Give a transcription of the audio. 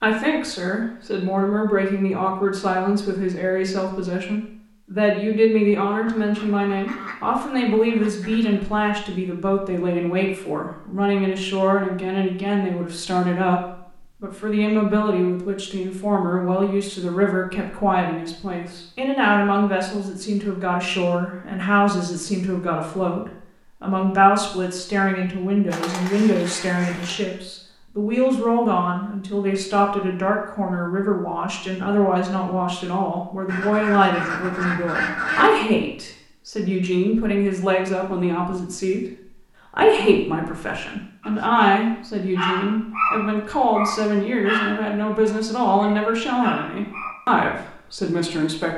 "I think, sir," said Mortimer, breaking the awkward silence with his airy self-possession, "that you did me the honor to mention my name. Often they believe this Beat and Plash to be the boat they lay in wait for. Running it ashore, and again they would have started up, but for the immobility with which the informer, well used to the river, kept quiet in his place. In and out among vessels that seemed to have got ashore, and houses that seemed to have got afloat, among bowsplits staring into windows, and windows staring into ships, the wheels rolled on until they stopped at a dark corner, river-washed and otherwise not washed at all, where the boy alighted and opened the door. "I hate," said Eugene, putting his legs up on the opposite seat. "I hate my profession." "And I," said Eugene, "have been called 7 years and have had no business at all and never shall have any." "5," said Mr. Inspector.